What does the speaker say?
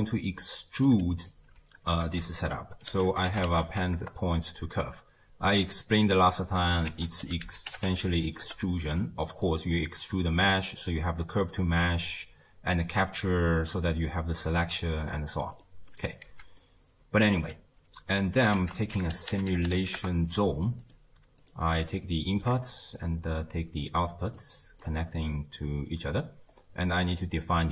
to extrude this setup. So I have append points to curve. I explained the last time it's essentially extrusion. Of course, you extrude the mesh, so you have the curve to mesh and the capture so that you have the selection and so on. Okay. But anyway, and then I'm taking a simulation zone. I take the inputs and take the outputs connecting to each other. And I need to define